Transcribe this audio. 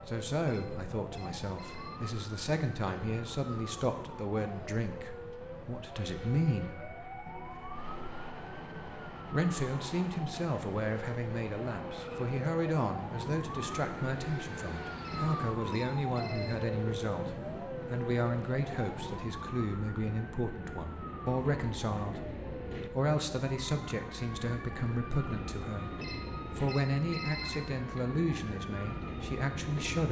So, I thought to myself, this is the second time he has suddenly stopped at the word drink. What does it mean? Renfield seemed himself aware of having made a lapse, for he hurried on, as though to distract my attention from it. Parker was the only one who had any result, and we are in great hopes that his clue may be an important one, or reconciled, or else the very subject seems to have become repugnant to her, for when any accidental allusion is made, she actually shudders.